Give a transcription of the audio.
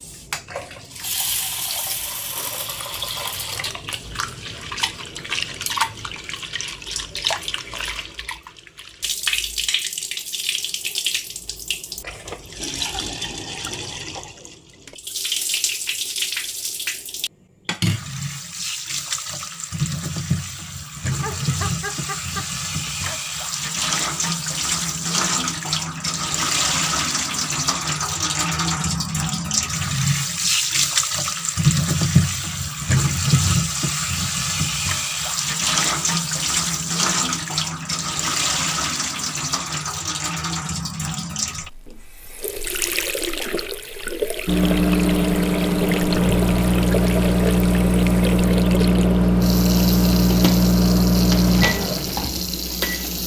(no speech)